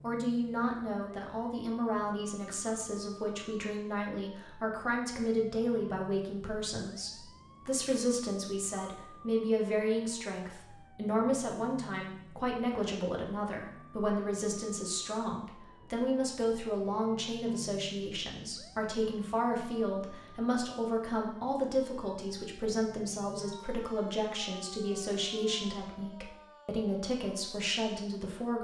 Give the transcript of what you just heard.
Or do you not know that all the immoralities and excesses of which we dream nightly are crimes committed daily by waking persons? This resistance, we said, may be of varying strength, enormous at one time, quite negligible at another. But when the resistance is strong, then we must go through a long chain of associations, are taken far afield, and must overcome all the difficulties which present themselves as critical objections to the association technique. Getting the tickets were shoved into the foreground.